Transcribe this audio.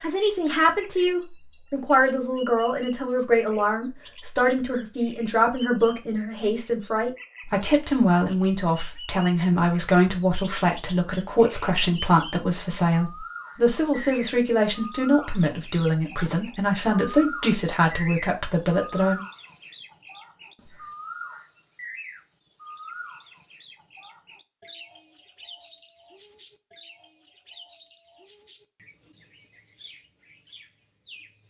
"Has anything happened to you?" inquired the little girl in a tone of great alarm, starting to her feet and dropping her book in her haste and fright. I tipped him well and went off, telling him I was going to Wattle Flat to look at a quartz crushing plant that was for sale. The civil service regulations do not permit of duelling at present, and I found it so deuced hard to work up to the billet that I'm...